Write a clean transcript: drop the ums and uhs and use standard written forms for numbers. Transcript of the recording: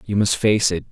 You must face it.